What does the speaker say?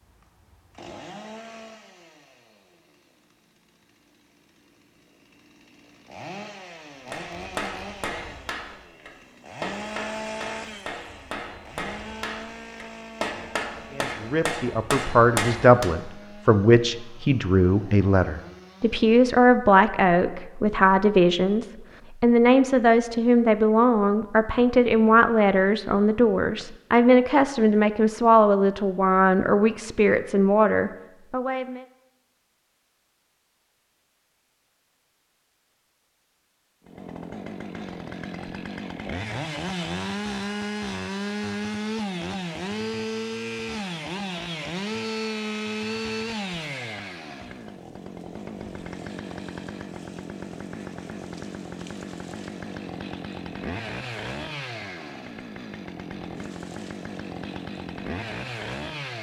Ripped the upper part of his doublet, from which he drew a letter. The pews are of black oak, with high divisions, and the names of those to whom they belong are painted in white letters on the doors. I have been accustomed to make him swallow a little wine or weak spirits and water, by way of medicine.